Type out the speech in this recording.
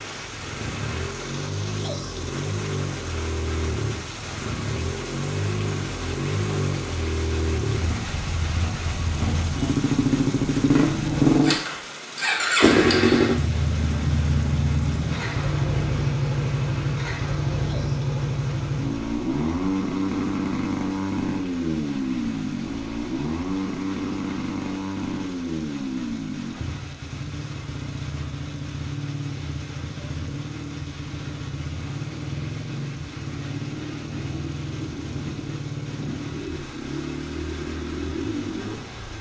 (no speech)